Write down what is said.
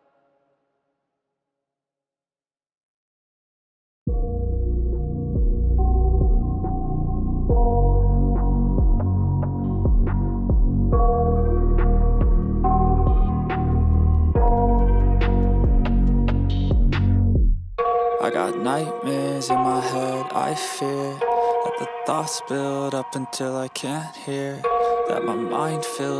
I got nightmares in my head, I fear that the thoughts build up until I can't hear, that my mind fills